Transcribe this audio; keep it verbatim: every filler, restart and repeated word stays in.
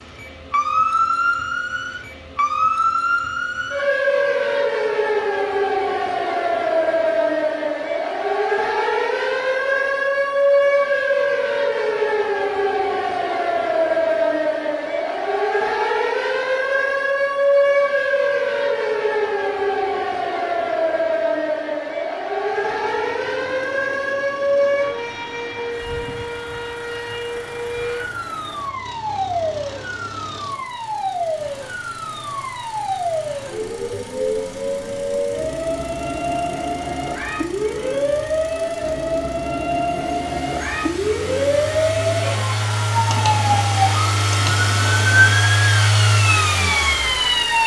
(no speech)